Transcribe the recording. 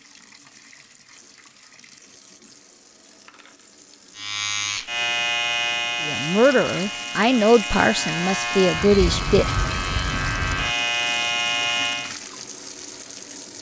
You murderer? I knowed Parson must be a goodish bit.